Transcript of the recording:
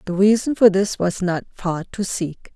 The reason for this was not far to seek.